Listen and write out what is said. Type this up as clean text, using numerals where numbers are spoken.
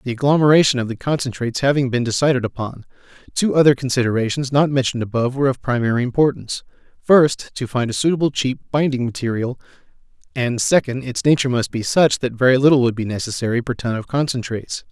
the agglomeration of the concentrates having been decided upon. 2 other considerations not mentioned above were of primary importance. First, to find a suitable cheap binding material, and second, its nature must be such that very little would be necessary per ton of concentrates.